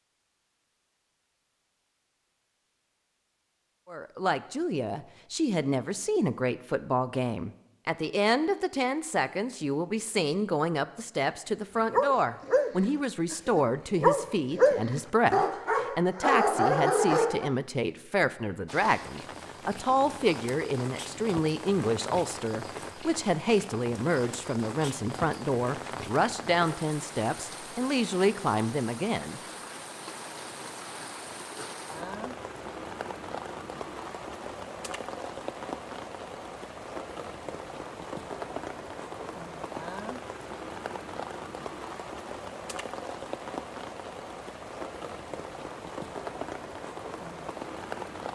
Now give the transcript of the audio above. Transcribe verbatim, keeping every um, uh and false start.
Or, like Julia, she had never seen a great football game. At the end of the ten seconds, you will be seen going up the steps to the front door when he was restored to his feet and his breath, and the taxi had ceased to imitate Fafnir the dragon, a tall figure in an extremely English ulster, which had hastily emerged from the Remsen front door, rushed down ten steps, and leisurely climbed them again.